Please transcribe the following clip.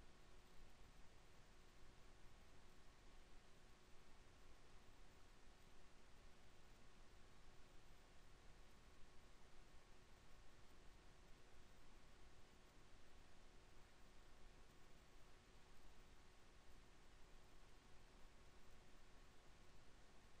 (no speech)